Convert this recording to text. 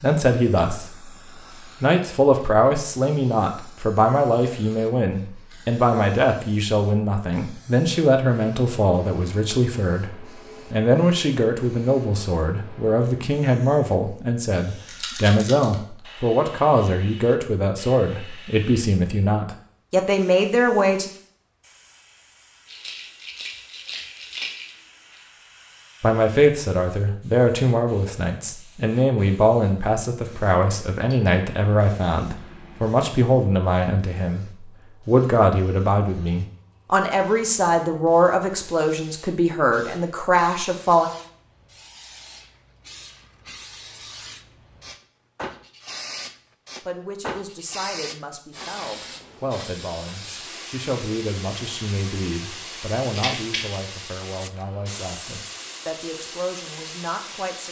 Then said he thus: Knights full of prowess, slay me not, for by my life ye may win, and by my death ye shall win nothing. Then she let her mantle fall that was richly furred, and then was she girt with a noble sword, whereof the king had marvel, and said, Damosel, for what cause are ye girt with that sword? It beseemeth you not. Yet they made their way to... By my faith, said Arthur, there are 2 marvellous knights, and namely Balin passeth of prowess of any knight ever I found, for much beholden am I unto him. Would God he would abide with me. On every side the roar of explosions could be heard, and the crash of falling... But which it was decided must be felled. Well, said Balin, she shall bleed as much as she may bleed, but I will not lose the life of her while my life lasteth. That the explosion was not quite